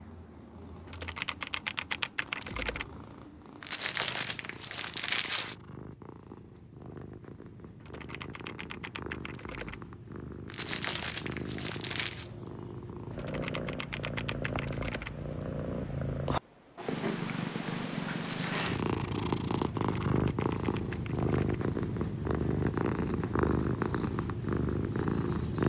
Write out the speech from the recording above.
(no speech)